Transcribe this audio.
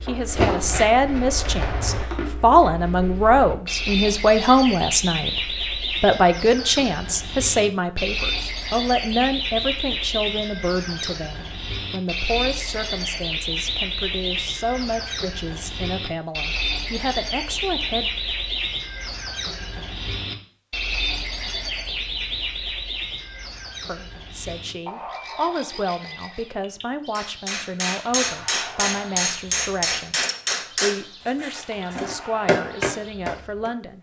He has had a sad mischance, fallen among rogues in his way home last night, but by good chance has saved my papers. Oh, let none ever think children a burden to them, when the poorest circumstances can produce so much riches in a Pamela. You have an excellent head. Said she. All is well now, because my watchments are now over, by my master's direction. We understand the squire is setting out for London.